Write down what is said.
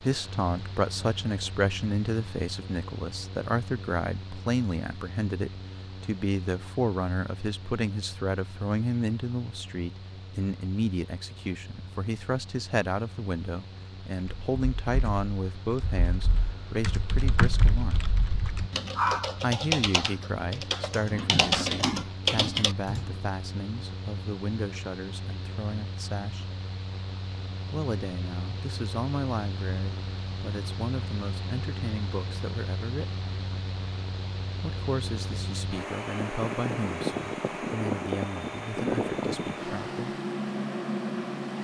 His taunt brought such an expression into the face of Nicholas that Arthur Gride plainly apprehended it to be the forerunner of his putting his threat of throwing him into the street in immediate execution, for he thrust his head out of the window, and, holding tight on with both hands, raised a pretty brisk alarm. "I hear you," he cried, starting from his seat, casting back the fastenings of the window shutters and throwing up the sash. "Well-a-day now, this is all my library, but it's one of the most entertaining books that were ever written." "What course is this you speak of, and impelled by whom, sir?" demanded the young lady with an effort to speak promptly.